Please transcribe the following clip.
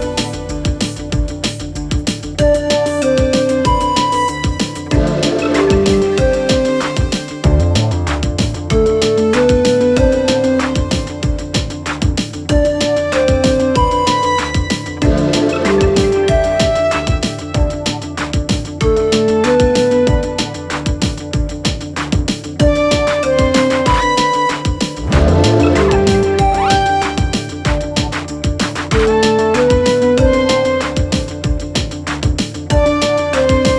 (no speech)